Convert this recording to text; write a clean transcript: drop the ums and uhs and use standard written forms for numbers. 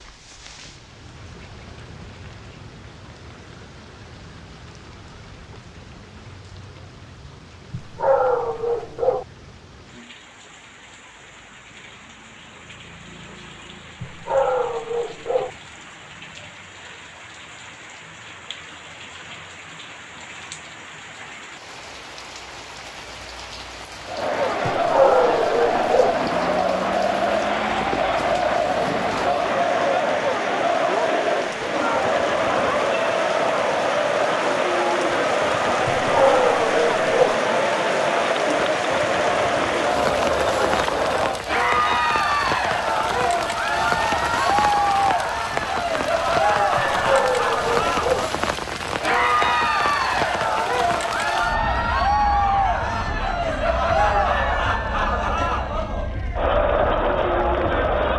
(no speech)